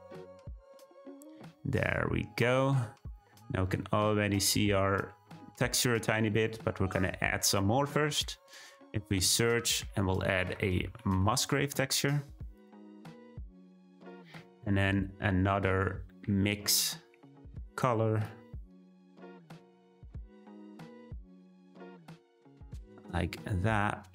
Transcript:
There we go. Now we can already see our texture a tiny bit, but we're gonna add some more first. If we search, and we'll add a Musgrave texture. And then another mix color. Like that.